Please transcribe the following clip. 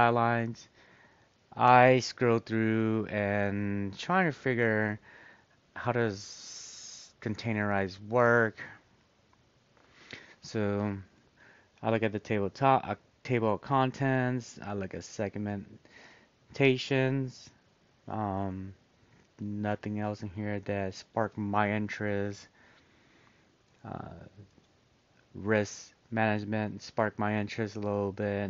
sidelines. I scroll through and trying to figure how does containerize work. So I look at the table of contents. I look at segmentations. Nothing else in here that sparked my interest. Risk management sparked my interest a little bit.